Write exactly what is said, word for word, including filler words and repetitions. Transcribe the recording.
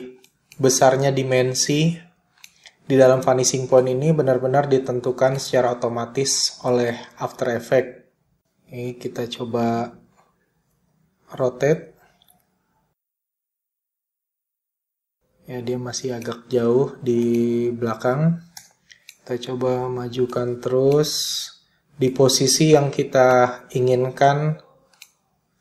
besarnya dimensi di dalam vanishing point ini benar-benar ditentukan secara otomatis oleh After Effects. Ini kita coba rotate. Ya, dia masih agak jauh di belakang. Kita coba majukan terus di posisi yang kita inginkan